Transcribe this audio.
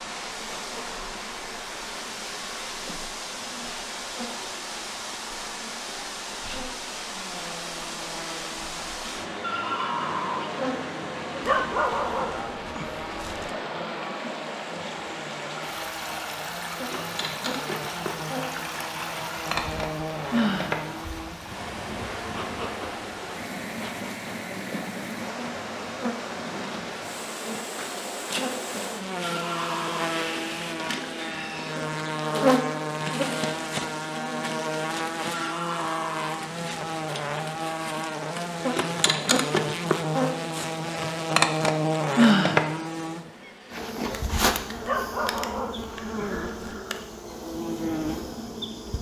(no speech)